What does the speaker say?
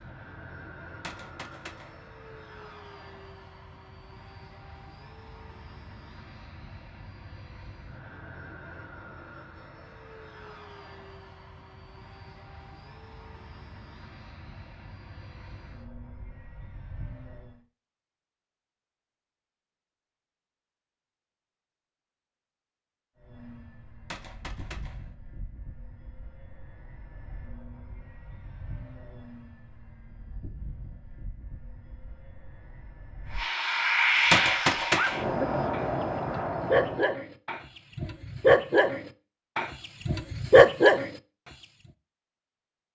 (no speech)